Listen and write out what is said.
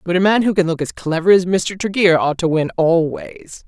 But a man who can look as clever as Mr. Tregear ought to win always.